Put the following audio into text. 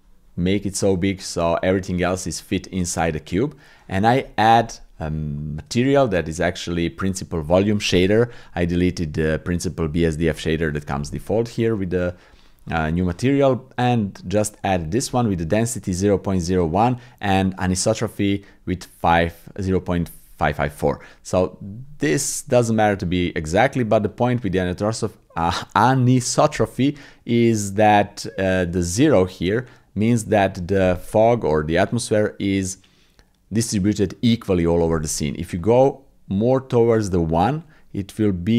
make it so big so everything else is fit inside the cube. And I add material that is actually Principled Volume Shader. I deleted the Principled BSDF shader that comes default here with the new material, and just add this one with the density 0.01 and anisotropy with 0.554. So this doesn't matter to be exactly, but the point with the anisotropy is that the 0 here means that the fog or the atmosphere is distributed equally all over the scene. If you go more towards the 1, it will be